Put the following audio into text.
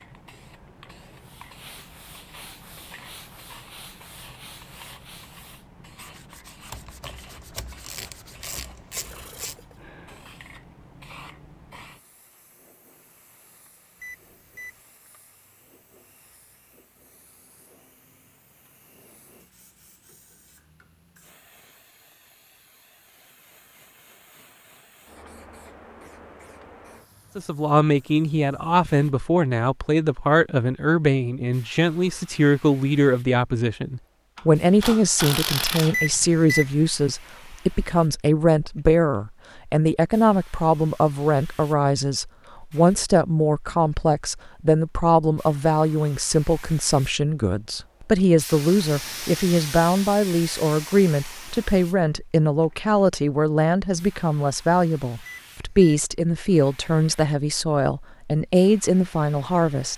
Of lawmaking, he had often, before now, played the part of an urbane and gently satirical leader of the opposition. When anything is seen to contain a series of uses, it becomes a rent bearer, and the economic problem of rent arises, one step more complex than the problem of valuing simple consumption goods. But he is the loser if he is bound by lease or agreement to pay rent in a locality where land has become less valuable. Beast in the field turns the heavy soil and aids in the final harvest.